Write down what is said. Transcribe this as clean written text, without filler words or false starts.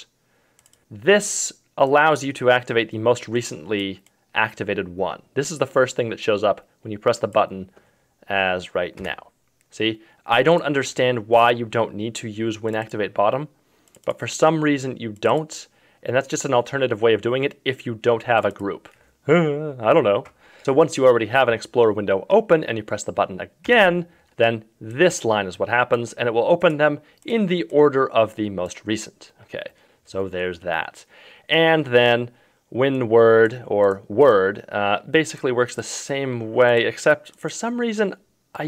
This allows you to activate the most recently activated one. This is the first thing that shows up when you press the button as right now. See, I don't understand why you don't need to use WinActivateBottom, but for some reason you don't, and that's just an alternative way of doing it if you don't have a group. I don't know. So once you already have an Explorer window open and you press the button again, then this line is what happens, and it will open them in the order of the most recent. Okay, so there's that. And then WinWord or Word basically works the same way, except for some reason I